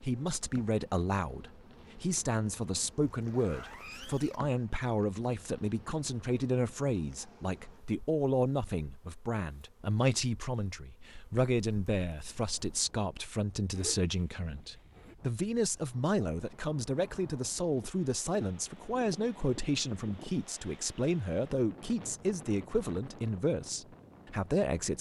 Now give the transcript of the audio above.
He must be read aloud. He stands for the spoken word, for the iron power of life that may be concentrated in a phrase, like the all or nothing of Brand. A mighty promontory, rugged and bare, thrust its scarped front into the surging current. The Venus of Milo that comes directly to the soul through the silence requires no quotation from Keats to explain her, though Keats is the equivalent in verse. Have their exits